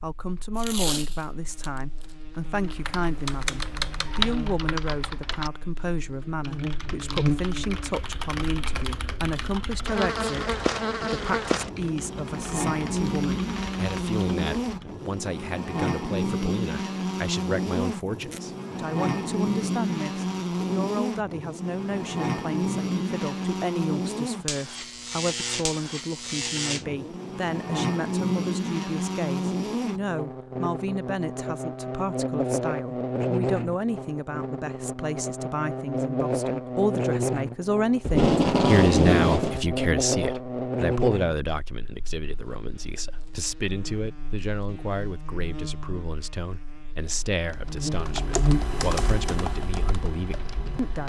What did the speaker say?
I'll come tomorrow morning about this time, and thank you kindly, madam." The young woman arose with a proud composure of manner, which put the finishing touch upon the interview, and accomplished her exit with the practised ease of a society woman. I had a feeling that, once I had begun to play for Polina, I should wreck my own fortunes. But I want you to understand, miss, that your old daddy has no notion of playing second fiddle to any youngsters first, however tall and good-looking he may be. Then, as she met her mother's dubious gaze, "You know, Malvina Bennett hasn't a particle of style. We don't know anything about the best places to buy things in Boston, or the dressmakers, or anything." Here it is now, if you care to see it. And I pulled it out of the document and exhibited the Roman Zisa. "To spit into it?" the general inquired with grave disapproval in his tone, and a stare of astonishment, while the Frenchman looked at me unbelievingly.